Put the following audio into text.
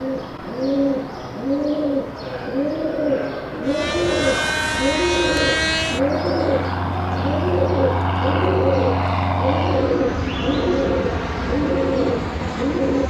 (no speech)